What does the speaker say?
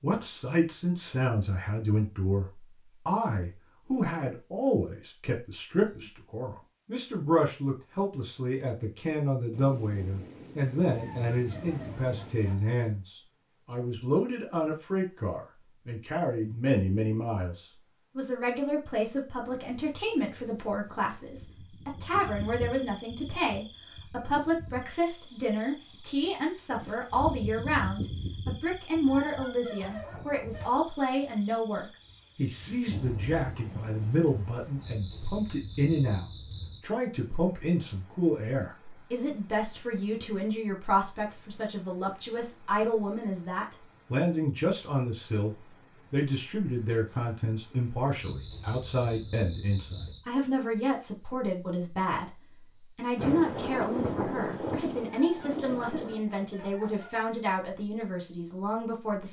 What sights and sounds I had to endure, I, who had always kept the strictest decorum! Mr. Brush looked helplessly at the can on the dumbwaiter and then at his incapacitated hands. I was loaded on a freight car and carried many, many miles. It was a regular place of public entertainment for the poorer classes, a tavern where there was nothing to pay, a public breakfast, dinner, tea, and supper all the year round, a brick-and-mortar Elysium where it was all play and no work. He seized the jacket by the middle button and pumped it in and out, trying to pump in some cool air. Is it best for you to injure your prospects for such a voluptuous, idle woman as that? Landing just on the sill, they distributed their contents impartially, outside and inside. I have never yet supported what is bad, and I do not care only for her. Had been any system left to be invented, they would have found it out at the universities long before the